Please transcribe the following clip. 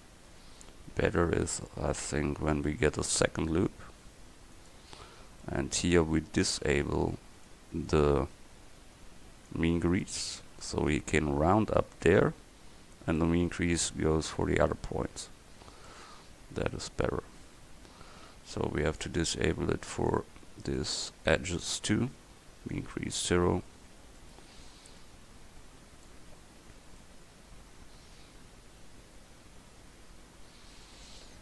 Better is, I think, when we get a second loop. And here we disable the mean grease, so we can round up there, and the mean grease goes for the other points. That is better. So we have to disable it for this edges too. Mean grease 0.